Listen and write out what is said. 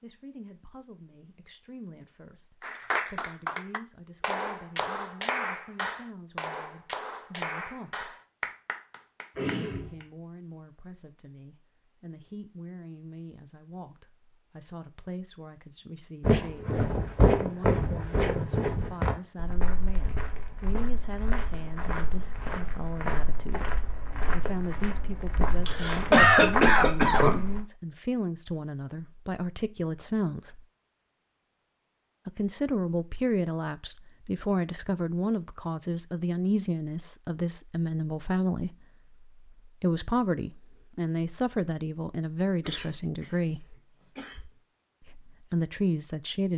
This reading had puzzled me extremely at first, but by degrees I discovered that he uttered more of the same sounds when read as when he talked. It became more and more oppressive to me, and the heat wearying me as I walked, I sought a place where I could receive shade. In one corner near a small fire sat an old man, leaning his head on his hands in a disconsolate attitude. I found that these people possessed a method of communicating experience and feelings to one another by articulate sounds. A considerable period elapsed before I discovered one of the causes of the uneasiness of this amenable family. It was poverty, and they suffered that evil in a very distressing degree. And the trees that shaded